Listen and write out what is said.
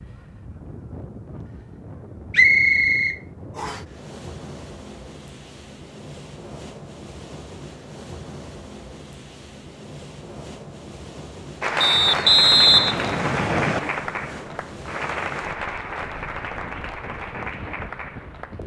(no speech)